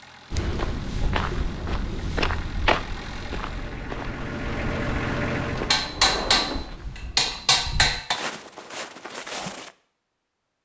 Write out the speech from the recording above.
(no speech)